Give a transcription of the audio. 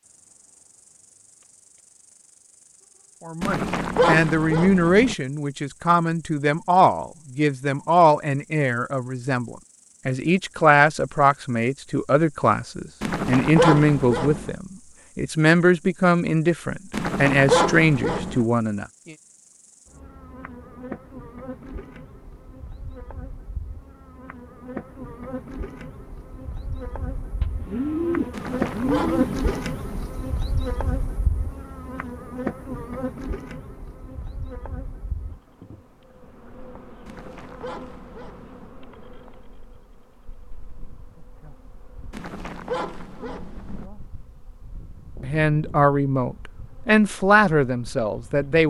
or money, and the remuneration, which is common to them all, gives them all an air of resemblance. As each class approximates to other classes and intermingles with them, its members become indifferent and as strangers to one another. And are remote, and flatter themselves that they